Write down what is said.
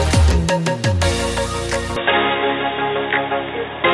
(no speech)